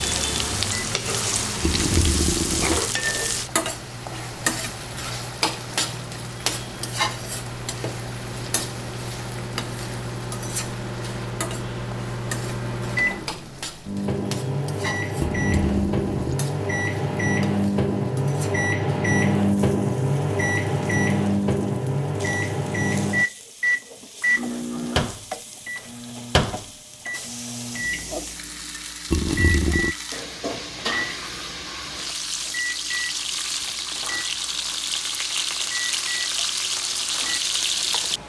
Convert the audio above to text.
(no speech)